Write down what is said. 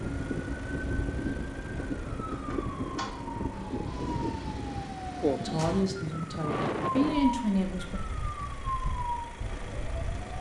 Tires and tires. 120 horsepower.